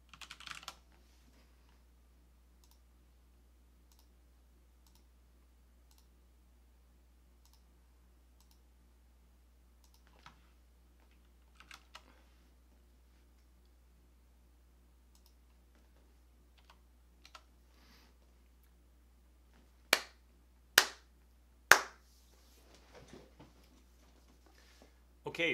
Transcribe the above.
Okay,